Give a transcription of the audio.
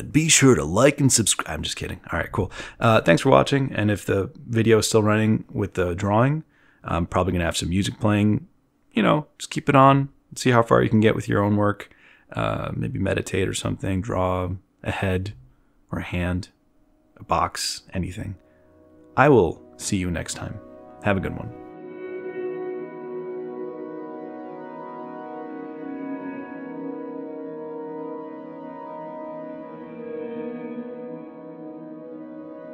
Be sure to like and subscribe. I'm just kidding. All right, cool. Thanks for watching. And if the video is still running with the drawing, I'm probably going to have some music playing. You know, just keep it on. See how far you can get with your own work. Maybe meditate or something. Draw a head or a hand, a box, anything. I will see you next time. Have a good one.